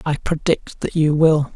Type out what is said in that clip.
I predict that you will.